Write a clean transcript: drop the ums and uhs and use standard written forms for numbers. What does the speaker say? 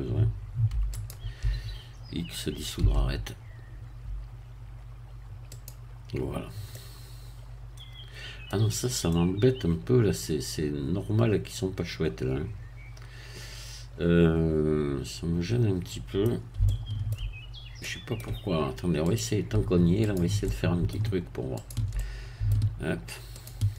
X dissoudre arrête. Voilà. Ah non, ça m'embête un peu là, c'est normal qu'ils sont pas chouettes là. Ça me gêne un petit peu. Je sais pas pourquoi. Attendez, on va essayer, tant qu'on y est là, on va essayer de faire un petit truc pour voir. Hop.